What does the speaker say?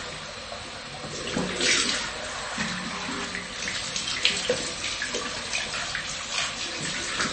(no speech)